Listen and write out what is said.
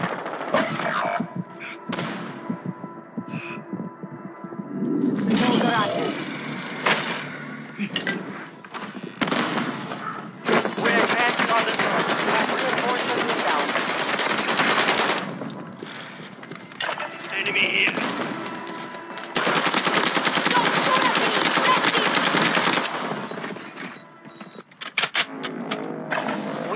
(no speech)